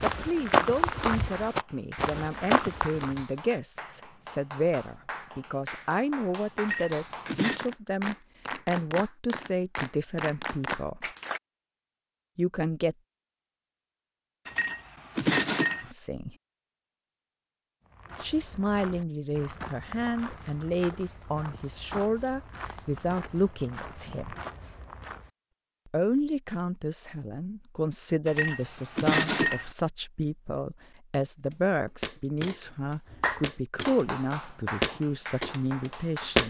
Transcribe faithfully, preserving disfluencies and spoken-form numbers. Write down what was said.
But please don't interrupt me when I'm entertaining the guests, said Vera, because I know what interests each of them and what to say to different people. You can get sing. She smilingly raised her hand and laid it on his shoulder without looking at him. Only Countess Helen, considering the society of such people as the Bergs beneath her, could be cruel enough to refuse such an invitation.